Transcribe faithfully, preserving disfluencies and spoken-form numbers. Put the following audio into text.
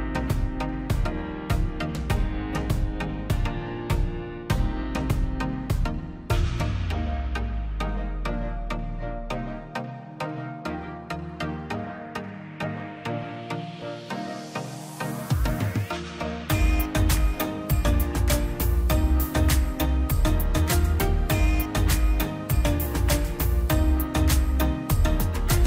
(no speech)